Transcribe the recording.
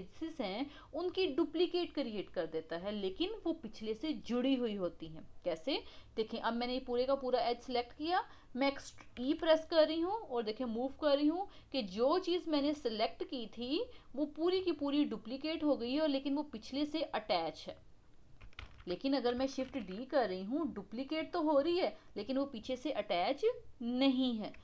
हैं उनकी duplicate create कर देता है, लेकिन वो पिछले से जुड़ी हुई होती हैं। कैसे? देखें, अब मैंने पूरे का पूरा एज सेलेक्ट किया, मैं ई प्रेस कर रही हूँ और देखें मूव कर रही हूँ कि जो चीज़ मैंने सेलेक्ट की थी वो पूरी की पूरी डुप्लीकेट हो गई है, लेकिन वो पिछले से अटैच है। लेकिन अगर मैं शिफ्ट डी कर रही हूँ, डुप्लीकेट तो हो रही है लेकिन वो पीछे से अटैच नहीं है।